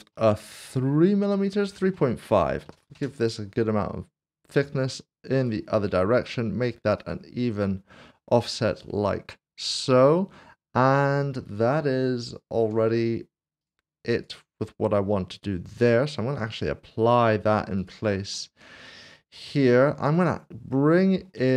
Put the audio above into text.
3 millimeters, 3.5. Give this a good amount of thickness in the other direction. Make that an even offset like so. And that is already it with what I want to do there. So I'm going to actually apply that in place here. I'm going to bring in